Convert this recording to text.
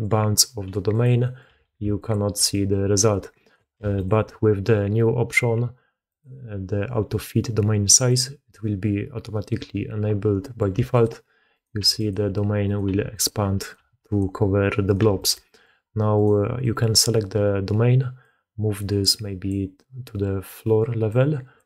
bounds of the domain, you cannot see the result. But with the new option, the auto-fit domain size, it will be automatically enabled by default. You see the domain will expand to cover the blobs. Now you can select the domain, move this maybe to the floor level,